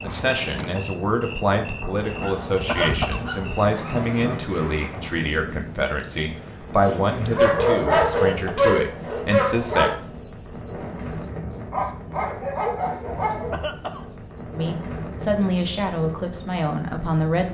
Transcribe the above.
Accession, as a word applied to political associations, implies coming into a league, treaty, or confederacy by one hitherto a stranger to it, and secession me, suddenly a shadow eclipsed my own upon the red